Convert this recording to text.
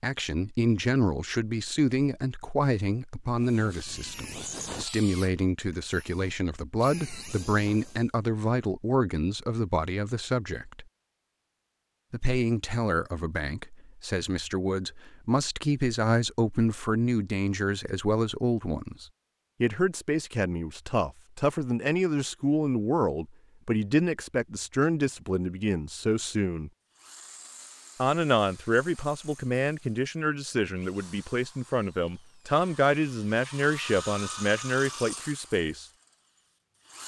Action in general should be soothing and quieting upon the nervous system, stimulating to the circulation of the blood, the brain, and other vital organs of the body of the subject. The paying teller of a bank, says Mr. Woods, must keep his eyes open for new dangers as well as old ones. He had heard Space Academy was tougher than any other school in the world, but he didn't expect the stern discipline to begin so soon. On and on, through every possible command, condition, or decision that would be placed in front of him, Tom guided his imaginary ship on its imaginary flight through space.